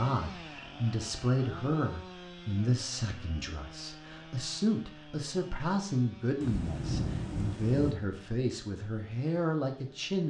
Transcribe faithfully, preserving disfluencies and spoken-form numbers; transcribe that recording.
God and displayed her in the second dress, a suit of surpassing goodliness, and veiled her face with her hair like a chin